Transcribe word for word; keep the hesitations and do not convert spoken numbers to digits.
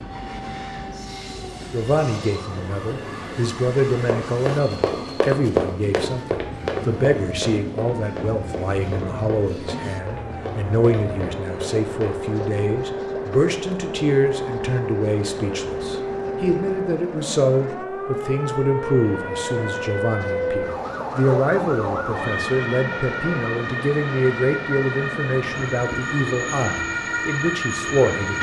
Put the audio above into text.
Giovanni gave him another, his brother Domenico another. Everyone gave something. The beggar, seeing all that wealth lying in the hollow of his hand, and knowing that he was now safe for a few days, burst into tears and turned away speechless. He admitted that it was so, but things would improve as soon as Giovanni appeared. The arrival of the professor led Peppino into giving me a great deal of information about the evil eye, in which he swore he